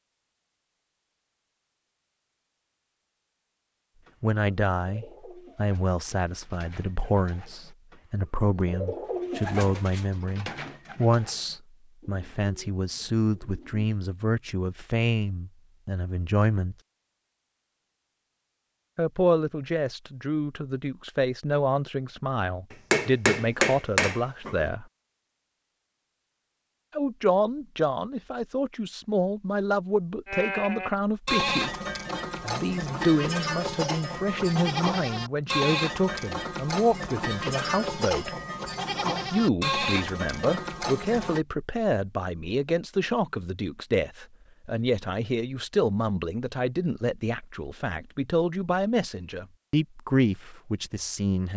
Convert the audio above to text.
When I die, I am well satisfied that abhorrence and opprobrium should load my memory. Once my fancy was soothed with dreams of virtue, of fame, and of enjoyment. Her poor little jest drew to the Duke's face no answering smile. It did but make hotter the blush there. "Oh, John, John, if I thought you small, my love would but take on the crown of pity." These doings must have been fresh in his mind when she overtook him and walked with him to the houseboat. You, please remember, were carefully prepared by me against the shock of the Duke's death, and yet I hear you still mumbling that I didn't let the actual fact be told you by a messenger. Deep grief which this scene